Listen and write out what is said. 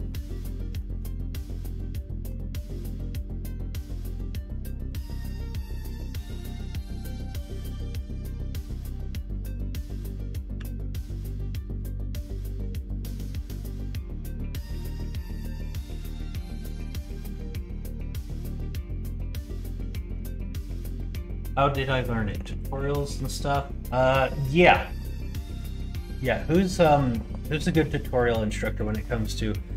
How did I learn it? Tutorials and stuff? Yeah. Yeah, who's a good tutorial instructor when it comes to